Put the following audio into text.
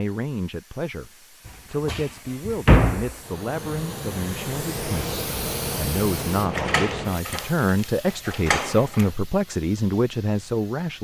may range at pleasure, till it gets bewildered amidst the labyrinth of an enchanted place, and knows not on which side to turn to extricate itself from the perplexities into which it has so rashly